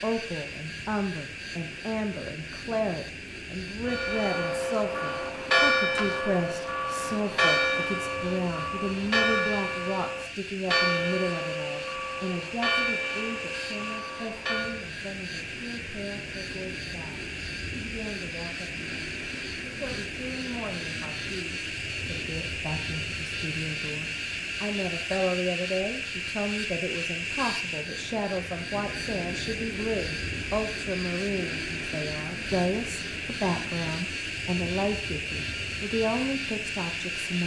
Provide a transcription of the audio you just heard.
opal and umber and amber and claret and brick red and sulfur, cockatoo crest, sulfur against brown, with a middle black rock sticking up in the middle of it all, and a decorative wreath of shimmer festooned in front of the pure pale turquoise sky. He began to walk up to me. "It's over 2 in the morning if I choose," said Dick, backing to the studio door. "I met a fellow the other day. He told me that it was impossible that shadows on white sand should be blue. Ultramarine, as they are. Dais, the background, and a lay figure were the only fixed objects in the